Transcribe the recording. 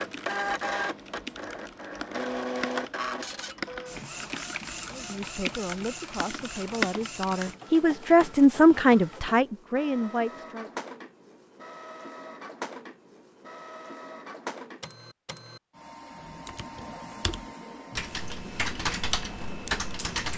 Newspaper and looked across the table at his daughter. He was dressed in some kind of tight gray and white striped.